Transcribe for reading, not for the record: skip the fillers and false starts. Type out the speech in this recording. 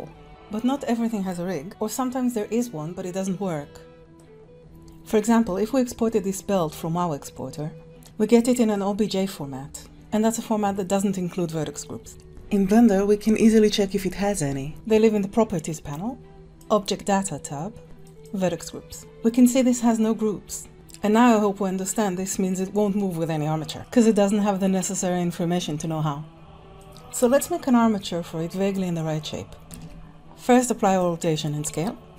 But not everything has a rig, or sometimes there is one but it doesn't work. For example, if we exported this belt from WoW Exporter, we get it in an OBJ format, and that's a format that doesn't include vertex groups. In Blender, we can easily check if it has any. They live in the Properties panel, Object Data tab, Vertex Groups. We can see this has no groups. And now I hope we understand this means it won't move with any armature, because it doesn't have the necessary information to know how. So let's make an armature for it vaguely in the right shape. First apply a rotation and scale,